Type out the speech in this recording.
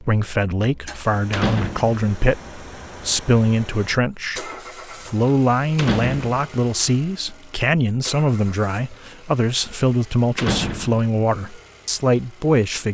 Ring-fed lake far down the cauldron pit, spilling into a trench. Low-lying, landlocked little seas. Canyons, some of them dry, others filled with tumultuous flowing water. Slight boyish figure